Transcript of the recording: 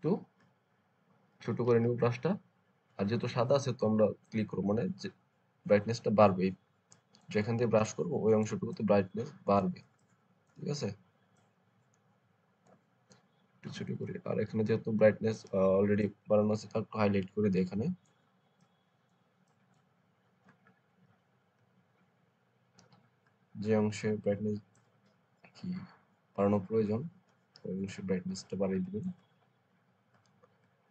একটু ছোট করে নিব ব্রাশটা। আর যেহেতু সাদা আছে তো আমরা ক্লিক করব, মানে যে ব্রাইটনেসটা বাড়বে, যেখান থেকে ব্রাশ করব ওই অংশটুকুতে ব্রাইটনেস বাড়বে। ঠিক আছে, একটু ছোট করে। আর এখানে যেহেতু ব্রাইটনেস অলরেডি বাড়ানো আছে, একটু হাইলাইট করে দিই এখানে। যে অংশে ব্রাইটনেস কি বাড়ানো প্রয়োজন ওই অংশে ব্রাইটনেসটা বাড়িয়ে দিবেন।